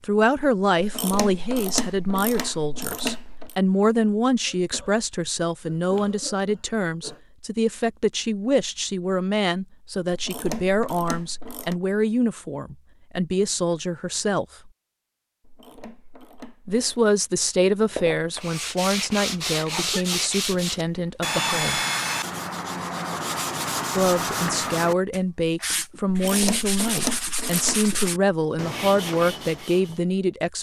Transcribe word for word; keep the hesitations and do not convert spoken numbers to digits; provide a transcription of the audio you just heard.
Throughout her life, Molly Hayes had admired soldiers, and more than once she expressed herself in no undecided terms to the effect that she wished she were a man so that she could bear arms and wear a uniform and be a soldier herself. This was the state of affairs when Florence Nightingale became the superintendent of the home. Scrubbed and scoured and baked from morning till night, and seemed to revel in the hard work that gave the needed exercise.